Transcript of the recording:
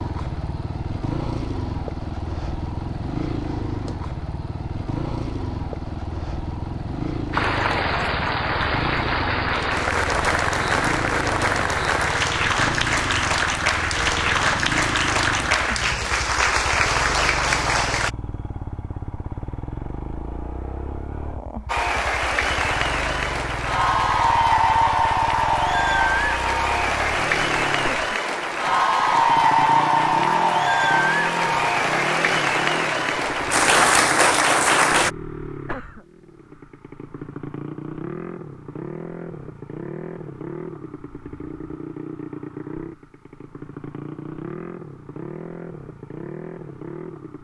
(no speech)